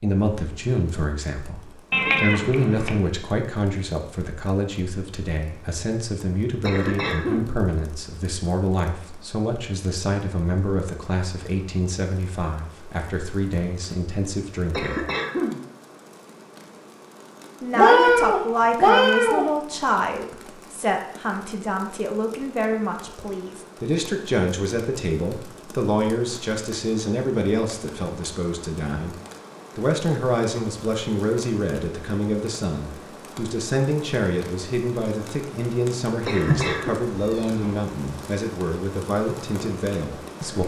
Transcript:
In the month of June, for example, there is really nothing which quite conjures up for the college youth of today a sense of the mutability and impermanence of this mortal life, so much as the sight of a member of the class of 1875 after 3 days' intensive drinking. Now you talk like a reasonable child, said Humpty Dumpty, looking very much pleased. The district judge was at the table, the lawyers, justices, and everybody else that felt disposed to dine. The western horizon was blushing rosy red at the coming of the sun, whose descending chariot was hidden by the thick Indian summer haze that covered lowland and mountain, as it were, with a violet-tinted veil.